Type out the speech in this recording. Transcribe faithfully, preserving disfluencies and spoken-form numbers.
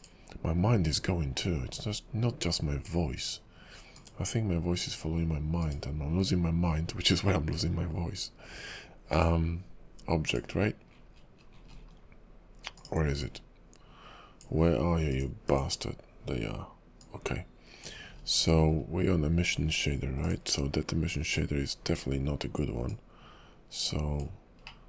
My mind is going too. It's just not just my voice. I think my voice is following my mind, and I'm losing my mind, which is why I'm losing my voice. Um, object, right? Where is it? Where are you, you bastard? There you are. Okay. So we're on emission shader, right? So that emission shader is definitely not a good one. So